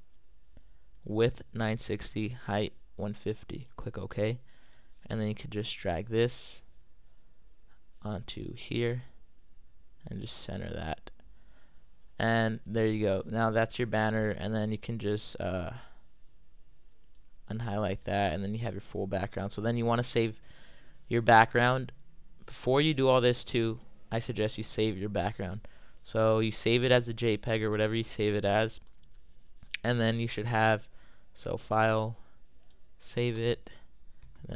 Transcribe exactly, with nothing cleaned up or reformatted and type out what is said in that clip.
width nine sixty, height one fifty. Click OK, and then you can just drag this onto here and just center that, and there you go. Now that's your banner, and then you can just uh, unhighlight that, and then you have your full background. So then you want to save your background. Before you do all this too, I suggest you save your background. So you save it as a JPEG or whatever you save it as, and then you should have, so file, save it,